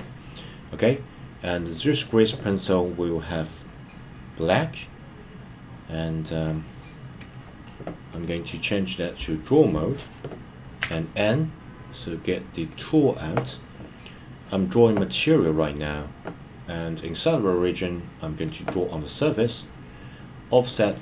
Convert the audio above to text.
Okay, and this grease pencil will have black, and I'm going to change that to draw mode and N, so get the tool out. I'm drawing material right now, and inside of a region I'm going to draw on the surface, offset